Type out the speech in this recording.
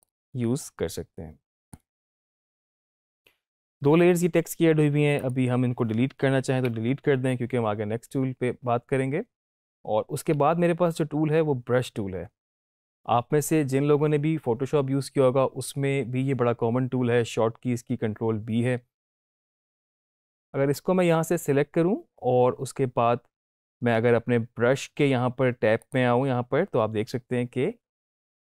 Use कर सकते हैं। 2 लेयर्स ये टेक्स्ट की ऐड हुई हुई हैं, अभी हम इनको डिलीट करना चाहें तो डिलीट कर दें, क्योंकि हम आगे नेक्स्ट टूल पे बात करेंगे। और उसके बाद मेरे पास जो टूल है वो ब्रश टूल है। आप में से जिन लोगों ने भी फ़ोटोशॉप यूज़ किया होगा उसमें भी ये बड़ा कॉमन टूल है, शॉर्ट की इसकी Ctrl+B है। अगर इसको मैं यहाँ से सिलेक्ट करूँ और उसके बाद मैं अगर अपने ब्रश के यहाँ पर टैप में आऊँ यहाँ पर, तो आप देख सकते हैं कि